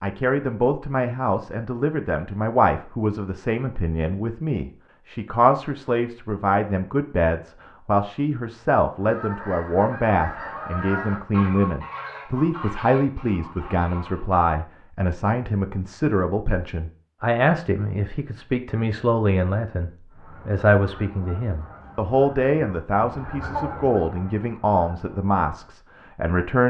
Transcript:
I carried them both to my house and delivered them to my wife, who was of the same opinion with me. She caused her slaves to provide them good beds, while she herself led them to our warm bath and gave them clean linen. Philippe was highly pleased with Ganem's reply, and assigned him a considerable pension. I asked him if he could speak to me slowly in Latin, as I was speaking to him, the whole day, and the 1,000 pieces of gold in giving alms at the mosques, and returned